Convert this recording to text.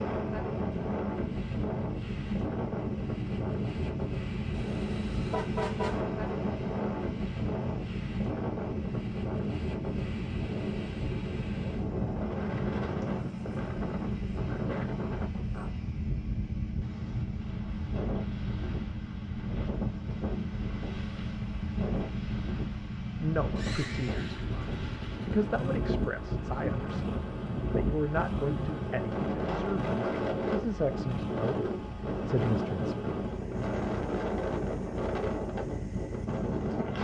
No, procedures. Because that would express, as I understand, that you are not going to do anything to serve you. Mrs. X seems noble, said Mr. Smith.